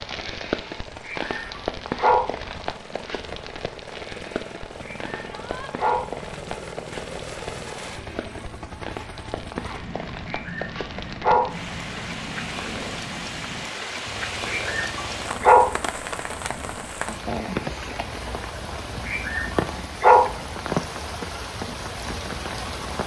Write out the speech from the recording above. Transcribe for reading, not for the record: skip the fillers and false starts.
(no speech)